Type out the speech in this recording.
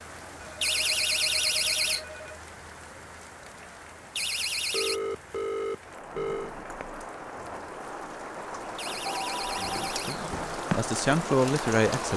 As the Central Literary Excellence